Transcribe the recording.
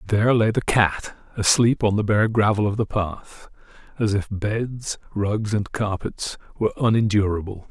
There lay the cat, asleep on the bare gravel of the path, as if beds, rugs, and carpets were unendurable.